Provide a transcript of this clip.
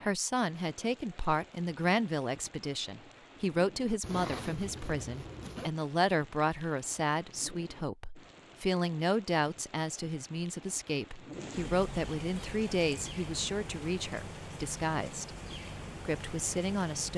Her son had taken part in the Granville expedition. He wrote to his mother from his prison, and the letter brought her a sad, sweet hope. Feeling no doubts as to his means of escape, he wrote that within 3 days he was sure to reach her, disguised. Crypt was sitting on a stone